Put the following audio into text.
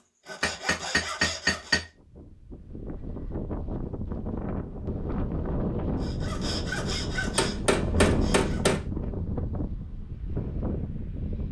(no speech)